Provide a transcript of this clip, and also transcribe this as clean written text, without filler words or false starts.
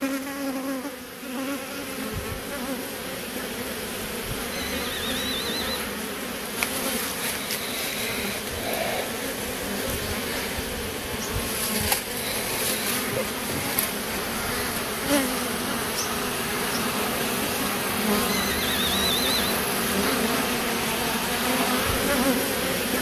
(no speech)